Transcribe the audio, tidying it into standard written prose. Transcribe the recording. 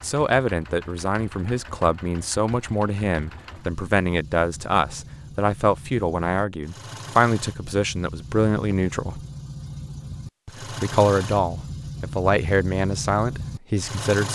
so evident that resigning from his club means so much more to him than preventing it does to us that I felt futile when I argued. Finally took a position that was brilliantly neutral. We call her a doll. If a light-haired man is silent, he's considered